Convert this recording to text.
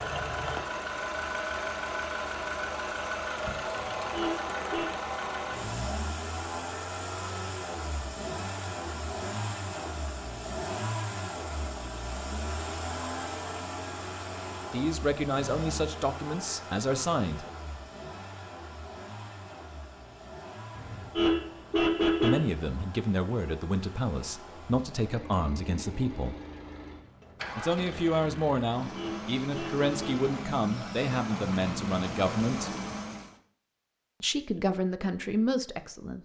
These recognize only such documents as are signed. Many of them had given their word at the Winter Palace not to take up arms against the people. It's only a few hours more now. Even if Kerensky wouldn't come, they haven't the men to run a government. She could govern the country most excellently.